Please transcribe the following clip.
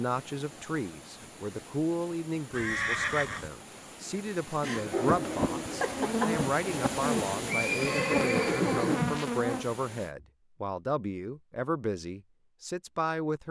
notches of trees where the cool evening breeze will strike them. Seated upon the grub box, I am writing up our log by aid of the nature coming from a branch overhead, while W, ever busy, sits by with her